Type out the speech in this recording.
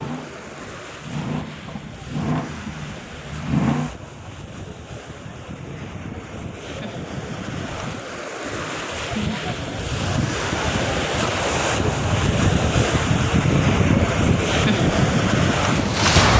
(no speech)